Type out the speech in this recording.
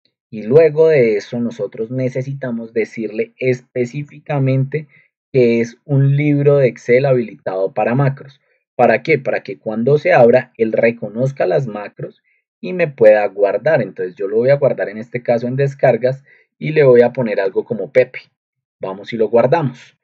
Y luego de eso nosotros necesitamos decirle específicamente que es un libro de Excel habilitado para macros. ¿Para qué? Para que cuando se abra él reconozca las macros y me pueda guardar. Entonces yo lo voy a guardar en este caso en descargas y le voy a poner algo como Pepe. Vamos y lo guardamos.